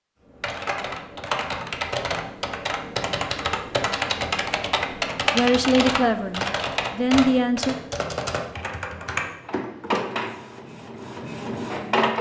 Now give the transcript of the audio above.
Where is Lady Clever? Then the answer...